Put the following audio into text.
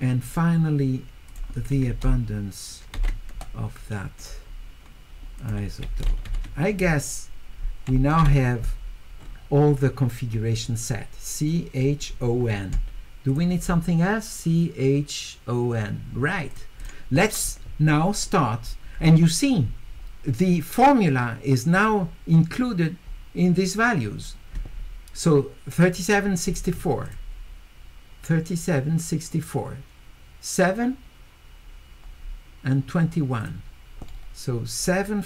And finally, the abundance of that isotope. I guess we now have all the configuration set. CHON. Do we need something else? CHON. Right. Let's now start. And you see, the formula is now included in these values. So 3764, 3764, 7 and 21. So 7